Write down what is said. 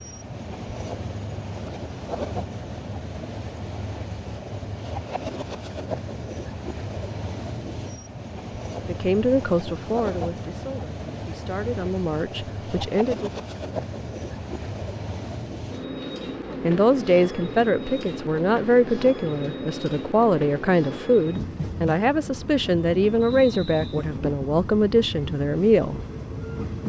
They came to the coast of Florida with De Soto. He started on the march, which ended with... In those days, Confederate pickets were not very particular as to the quality or kind of food, and I have a suspicion that even a razorback would have been a welcome addition to their meal.